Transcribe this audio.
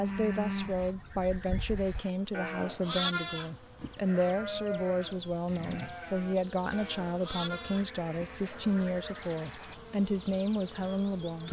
As they thus rode, by adventure they came to the house of Brandegore, and there Sir Bors was well known, for he had gotten a child upon the king's daughter 15 years afore, and his name was Helin le Blanc.